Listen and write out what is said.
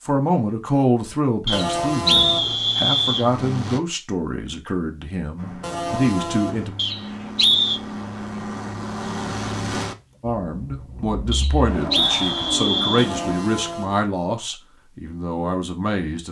For a moment a cold thrill passed through him. Half-forgotten ghost stories occurred to him, but he was too armed, disappointed that she could so courageously risk my loss, even though I was amazed